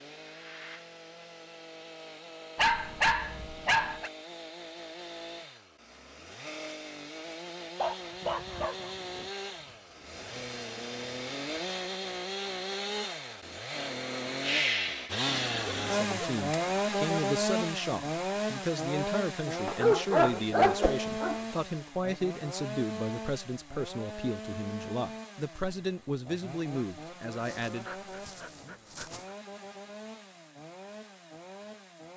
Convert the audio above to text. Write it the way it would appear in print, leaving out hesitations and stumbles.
17 came with a sudden shock, because the entire country, and surely the administration, thought him quieted and subdued by the president's personal appeal to him in July. The president was visibly moved as I added,